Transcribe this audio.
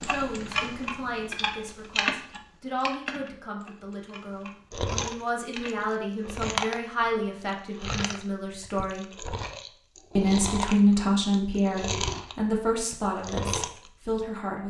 Jones, in compliance with this request, did all he could to comfort the little girl, and he was in reality himself very highly affected with Mrs. Miller's story. Between Natasha and Pierre, and the first thought of this filled her heart with